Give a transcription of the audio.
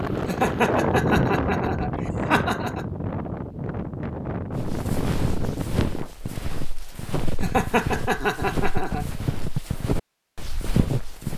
(no speech)